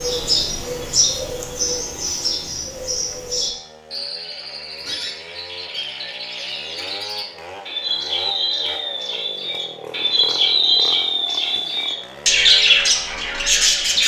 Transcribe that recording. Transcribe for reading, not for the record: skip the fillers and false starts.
(no speech)